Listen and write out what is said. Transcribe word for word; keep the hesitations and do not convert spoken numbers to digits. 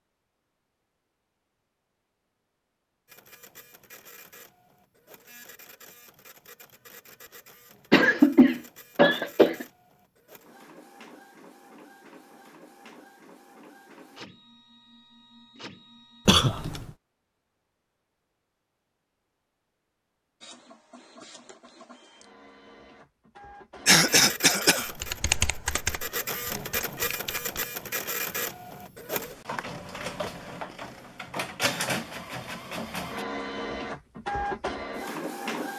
(no speech)